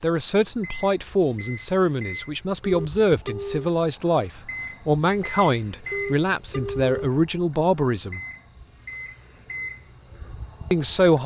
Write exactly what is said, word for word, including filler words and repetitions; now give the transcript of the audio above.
There are certain polite forms and ceremonies which must be observed in civilized life, or mankind relapse into their original barbarism. Being so